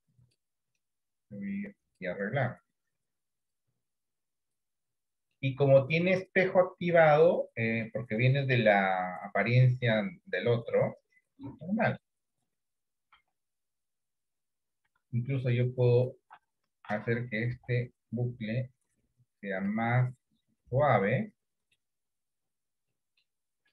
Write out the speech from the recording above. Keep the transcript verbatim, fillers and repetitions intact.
Voy aquí a arreglar. Y como tiene espejo activado, eh, porque viene de la apariencia del otro, normal. Incluso yo puedo hacer que este bucle sea más suave.